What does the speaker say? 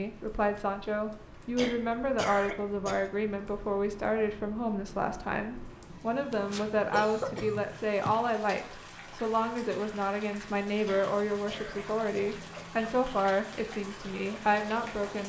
replied Sancho. "You would remember the articles of our agreement before we started from home this last time. One of them was that I was to be let say all I liked, so long as it was not against my neighbour or your worship's authority, and so far, it seems to me, I have not broken